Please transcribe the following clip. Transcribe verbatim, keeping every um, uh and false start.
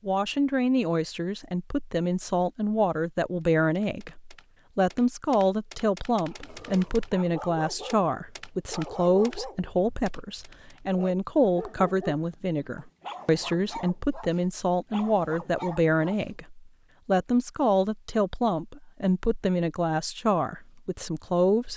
Wash and drain the oysters and put them in salt and water that will bear an egg. Let them scald till plump and put them in a glass jar with some cloves and whole peppers, and when cold cover them with vinegar. Oysters and put them in salt and water that will bear an egg. Let them scald till plump and put them in a glass jar with some cloves